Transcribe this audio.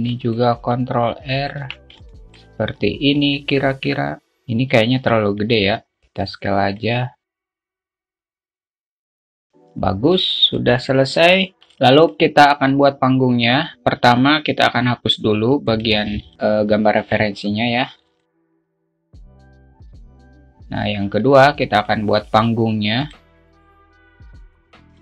Ini juga Ctrl R seperti ini kira-kira. Ini kayaknya terlalu gede ya, kita scale aja. Bagus, sudah selesai. Lalu kita akan buat panggungnya. Pertama kita akan hapus dulu bagian gambar referensinya ya. Nah, yang kedua kita akan buat panggungnya.